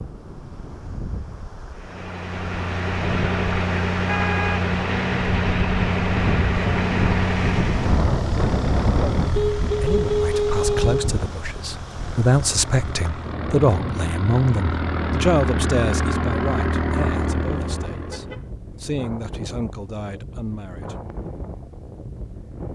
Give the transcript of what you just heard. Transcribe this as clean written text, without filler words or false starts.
Anyone might have passed close to the bushes without suspecting the dog lay among them. The child upstairs is by right heir to both estates, seeing that his uncle died unmarried.